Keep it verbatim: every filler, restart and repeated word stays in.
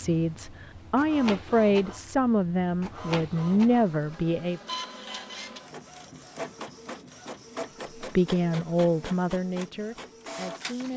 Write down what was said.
seeds. I am afraid some of them would never be able, began Old Mother Nature as soon